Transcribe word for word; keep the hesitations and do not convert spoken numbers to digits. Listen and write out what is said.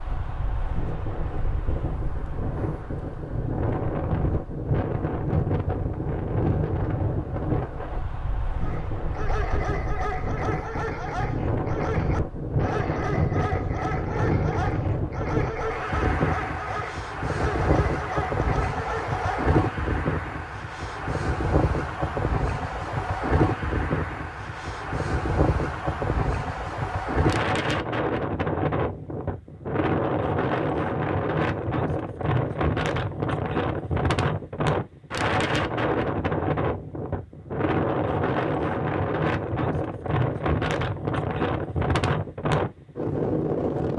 (no speech)